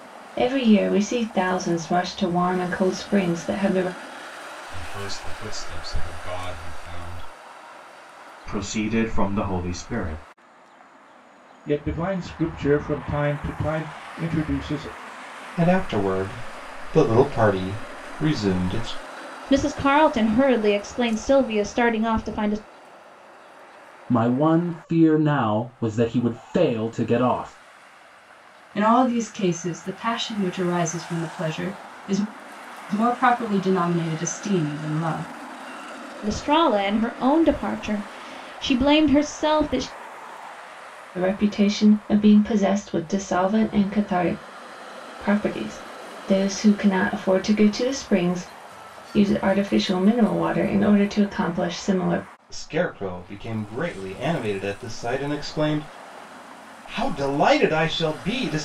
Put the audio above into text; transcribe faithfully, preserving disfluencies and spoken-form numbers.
Every year we see thousands rush to warm and cold springs that have been first the footsteps of a God we found, proceeded from the Holy Spirit. Yet divine scripture from time to time introduces it. And afterward, the little party resumed its... Missus Carleton hurriedly explained Sylvia starting off to find a... My one fear now was that he would fail to get off. In all these cases, the passion which arises from the pleasure is more properly denominated esteem than love. Estralla and her own departure, she blamed herself that she... the reputation of being possessed with dissolvent and cathartic properties. Those who cannot afford to go to the springs use artificial mineral water in order to accomplish similar... The Scarecrow became greatly animated at this sight and exclaimed, "How delighted I shall be to